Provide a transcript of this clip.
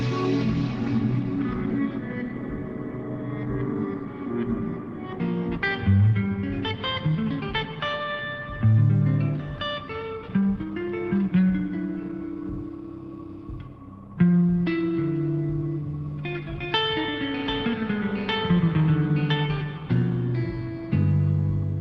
(no speech)